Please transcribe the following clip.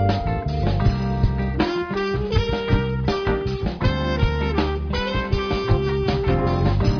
(no speech)